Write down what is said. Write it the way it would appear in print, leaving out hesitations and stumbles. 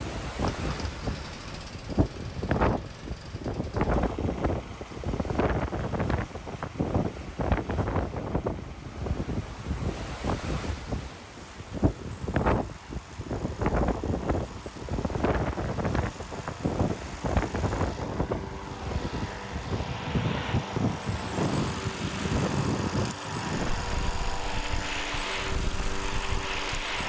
(no speech)